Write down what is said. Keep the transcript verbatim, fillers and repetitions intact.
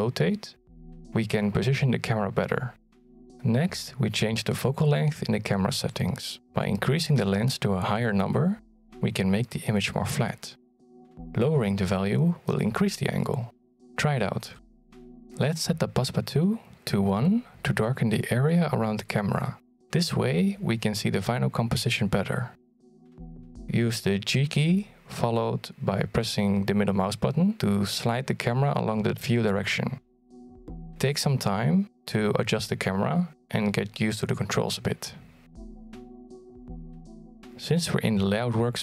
rotate, we can position the camera better. Next, we change the focal length in the camera settings. By increasing the lens to a higher number, we can make the image more flat. Lowering the value will increase the angle. Try it out. Let's set the Passepartout to one to darken the area around the camera. This way, we can see the final composition better. Use the G key, followed by pressing the middle mouse button to slide the camera along the view direction. Take some time to adjust the camera and get used to the controls a bit. Since we're in the layout workspace,